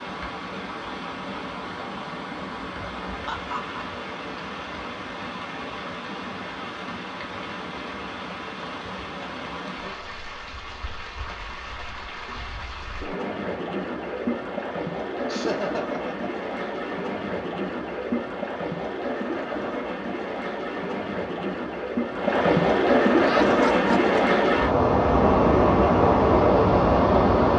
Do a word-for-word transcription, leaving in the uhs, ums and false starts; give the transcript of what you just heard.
(no speech)